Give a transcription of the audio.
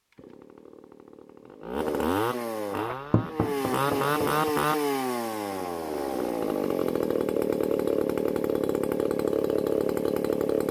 (no speech)